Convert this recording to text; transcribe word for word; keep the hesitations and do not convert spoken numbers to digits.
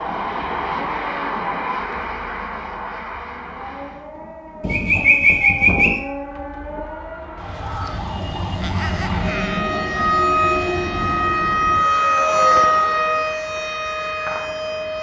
(no speech)